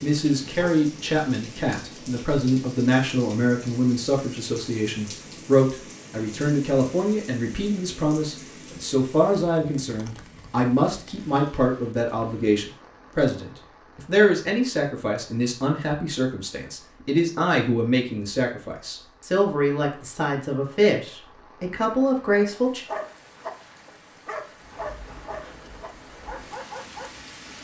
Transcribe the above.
Mrs. Carrie Chapman Catt, the president of the National American Women's Suffrage Association, wrote, "I returned to California and repeated this promise that so far as I am concerned, I must keep my part of that obligation." President: If there is any sacrifice in this unhappy circumstance, it is I who am making the sacrifice. Silvery like the sides of a fish. A couple of graceful